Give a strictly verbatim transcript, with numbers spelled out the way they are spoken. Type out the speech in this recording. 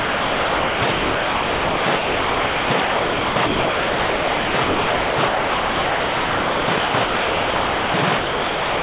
(no speech)